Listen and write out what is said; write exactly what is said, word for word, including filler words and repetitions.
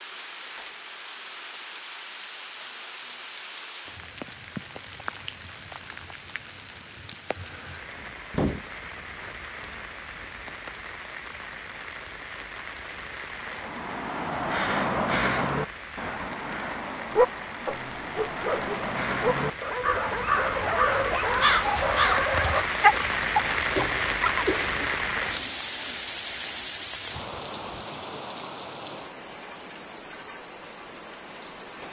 (no speech)